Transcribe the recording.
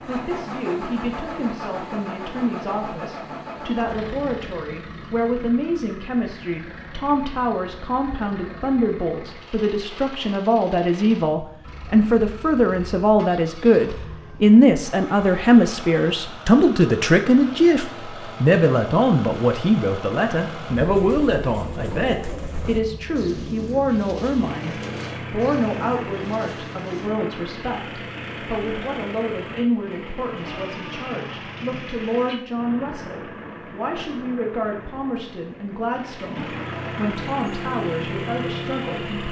With this view, he betook himself from the attorney's office to that laboratory where, with amazing chemistry, Tom Towers compounded thunderbolts for the destruction of all that is evil, and for the furtherance of all that is good, in this and other hemispheres. Tumbled to the trick in a jiff. Never let on but what he wrote the letter. Never will let on, I bet. It is true, he wore no ermine, bore no outward marks of a world's respect, but with what a load of inward importance was he charged? Look to Lord John Russell. Why should we regard Palmerston and Gladstone when Tom Towers, without a struggle,